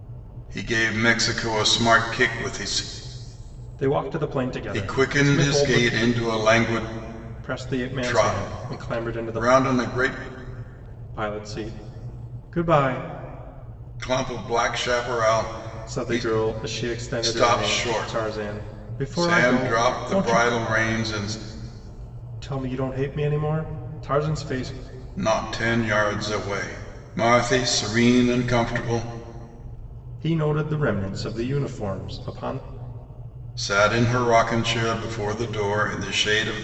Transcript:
He gave Mexico a smart kick with his... They walked to the plane together. He quickened his gait into a languid pressed the man's hand and clambered into the round on the great pilot seat. Goodbye. Clump of black chaparral. Said the girl as she extended her hand short. To Tarzan. Before Sam dropped the bridle reins and... Tell me you don't hate me anymore? Tarzan's face... Not 10 yards away. Marthy, serene and comfortable. He noted the remnants of the uniforms upon... Sat in her rocking chair before the door in the shade of